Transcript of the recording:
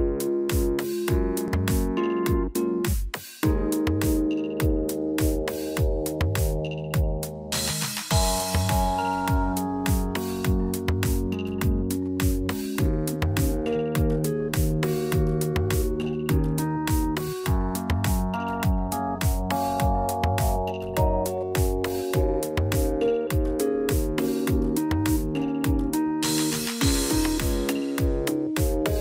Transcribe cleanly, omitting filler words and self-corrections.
(no speech)